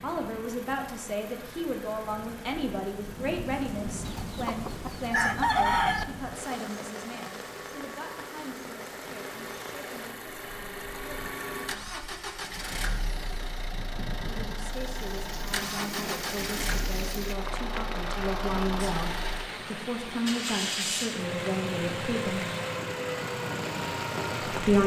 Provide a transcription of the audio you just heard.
Oliver was about to say that he would go along with anybody with great readiness when, glancing upward, he caught sight of Mrs. Mann, who had got behind the first chair and Stacy was tied down to it for this because he walked too often to look long and well. The forthcoming event was certainly very appealing.